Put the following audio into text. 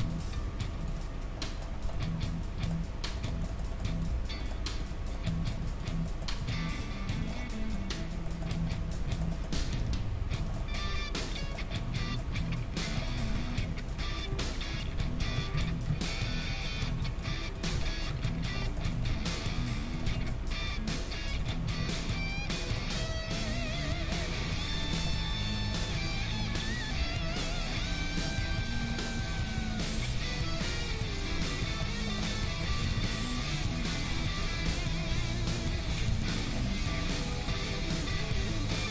(no speech)